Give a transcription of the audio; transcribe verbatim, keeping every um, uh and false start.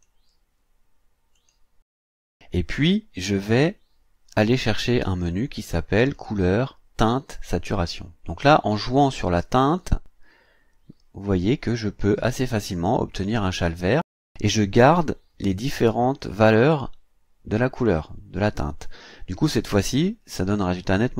Et puis, je vais aller chercher un menu qui s'appelle couleur, teinte, saturation. Donc là, en jouant sur la teinte, vous voyez que je peux assez facilement obtenir un châle vert et je garde les différentes valeurs de la couleur, de la teinte. Du coup, cette fois-ci, ça donne un résultat nettement